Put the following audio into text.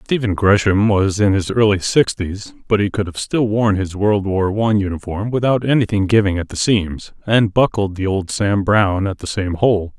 Stephen Gresham was in his early 60s, but he could have still worn his World War I uniform without anything giving at the seams, and buckled the old Sam Browne at the same hole.